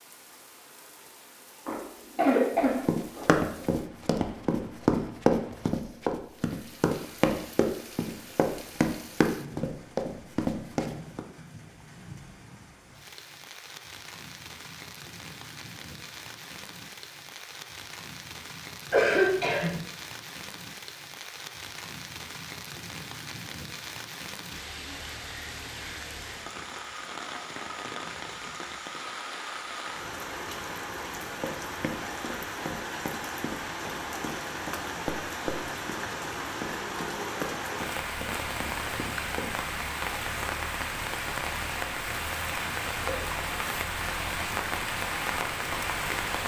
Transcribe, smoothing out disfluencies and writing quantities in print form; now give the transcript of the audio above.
(no speech)